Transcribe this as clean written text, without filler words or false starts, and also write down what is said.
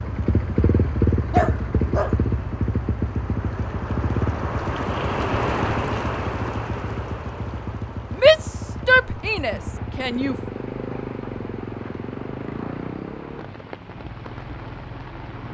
Mr. Penis, can you...